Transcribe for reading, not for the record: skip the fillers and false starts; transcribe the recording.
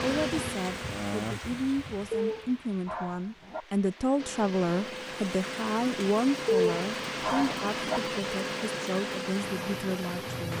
already said that the evening was an inclement one, and the tall traveler had the high, warm collar turned up to protect his throat against the bitter March wind.